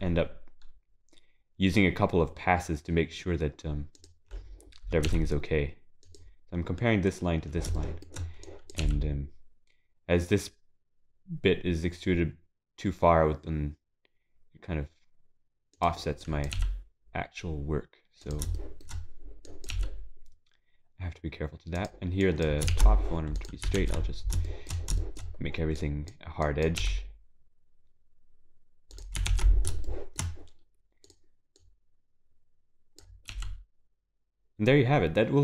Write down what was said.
end up using a couple of passes to make sure that, that everything is okay. So I'm comparing this line to this line, and as this bit is extruded too far, then it kind of offsets my actual work. So I have to be careful to that. And here the top, if I want them to be straight, I'll just make everything a hard edge. And there you have it. That will